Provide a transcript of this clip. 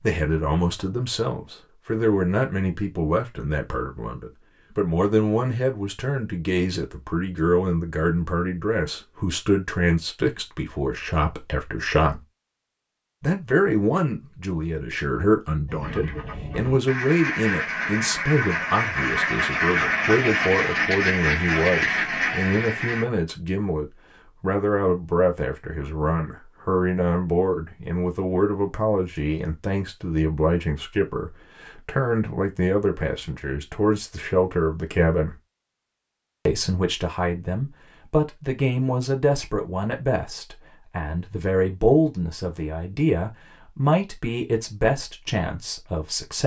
They had it almost to themselves, for there were not many people left in that part of London; but more than one head was turned to gaze at the pretty girl in the garden party dress, who stood transfixed before shop after shop. "That very one," Juliet assured her, undaunted, and was arrayed in it in spite of obvious disapproval. Waited for accordingly he was, and in a few minutes Gimblet, rather out of breath after his run, hurried on board, and with a word of apology and thanks to the obliging skipper, turned, like the other passengers, towards the shelter of the cabin. Place in which to hide them, but the game was a desperate one at best, and the very boldness of the idea might be its best chance of success.